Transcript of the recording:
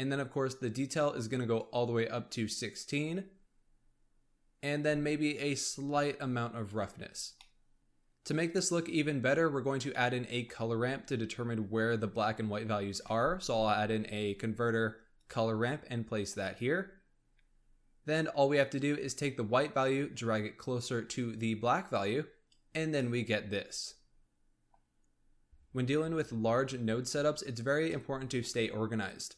And then of course the detail is going to go all the way up to 16. And then maybe a slight amount of roughness. To make this look even better, we're going to add in a color ramp to determine where the black and white values are. So I'll add in a converter color ramp and place that here. Then all we have to do is take the white value, drag it closer to the black value, and then we get this. When dealing with large node setups, it's very important to stay organized.